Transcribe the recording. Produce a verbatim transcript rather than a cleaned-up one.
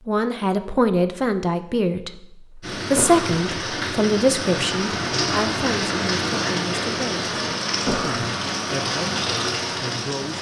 One had a pointed Van Dyke beard. The second, from the description, I fancy was talking Mister Bates.